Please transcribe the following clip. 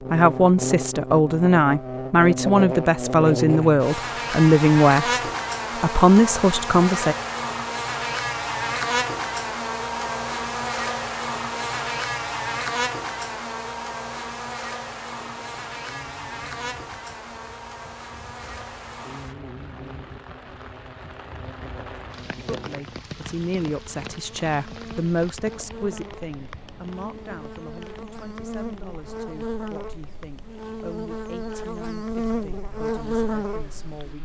I have one sister older than I, married to one of the best fellows in the world, and living west. Upon this hushed conversation, but he nearly upset his chair. The most exquisite thing, a markdown from $127 to, what do you think, only $89.50 in a small week.